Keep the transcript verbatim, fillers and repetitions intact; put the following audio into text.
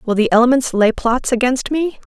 Will the elements lay plots against me?